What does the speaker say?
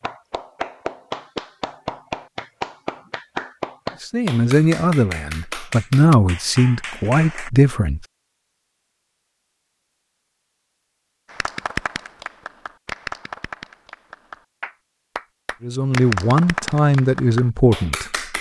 Same as any other land, but now it seemed quite different. There is only one time that is important.